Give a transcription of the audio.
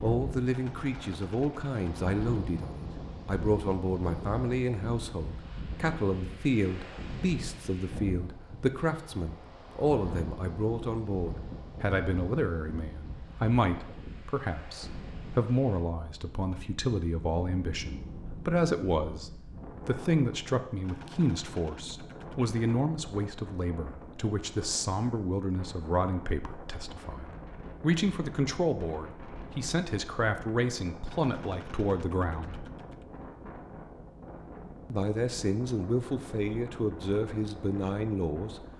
All the living creatures of all kinds I loaded on. I brought on board my family and household, cattle of the field, beasts of the field, the craftsmen, all of them I brought on board. Had I been a literary man, I might, perhaps, have moralized upon the futility of all ambition. But as it was, the thing that struck me with keenest force was the enormous waste of labor to which this somber wilderness of rotting paper testified. Reaching for the control board, he sent his craft racing plummet-like toward the ground. By their sins and willful failure to observe his benign laws,